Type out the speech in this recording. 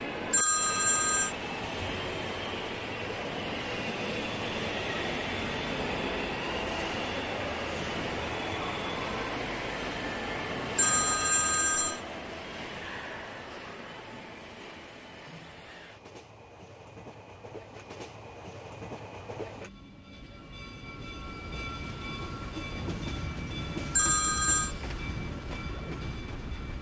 (no speech)